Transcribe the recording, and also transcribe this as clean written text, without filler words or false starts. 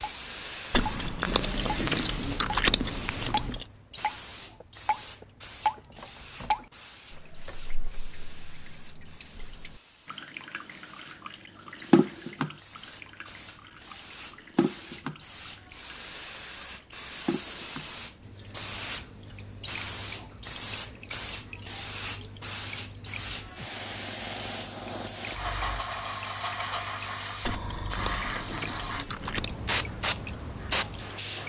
(no speech)